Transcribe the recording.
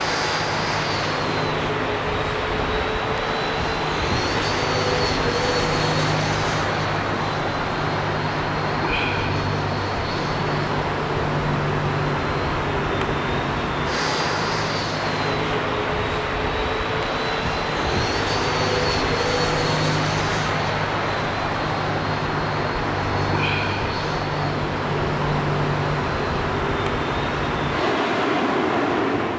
(no speech)